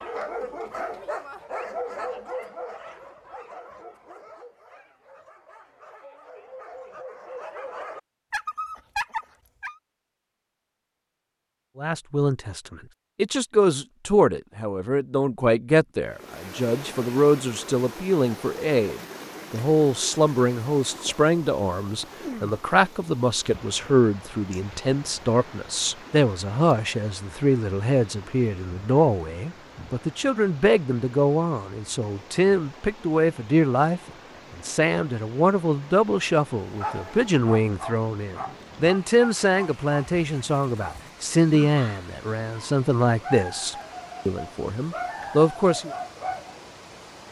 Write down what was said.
Last will and testament. It just goes toward it, however, it don't quite get there. I judge, for the roads are still appealing for aid. The whole slumbering host sprang to arms, and the crack of the musket was heard through the intense darkness. There was a hush as the three little heads appeared in the doorway, but the children begged them to go on, and so Tim picked away for dear life, and Sam did a wonderful double shuffle with the pigeon wing thrown in. Then Tim sang a plantation song about Cindy Ann that ran something like this. Feeling for him, though of course